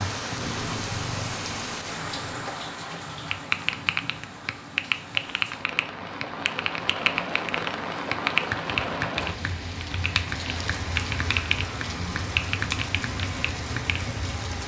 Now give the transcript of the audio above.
(no speech)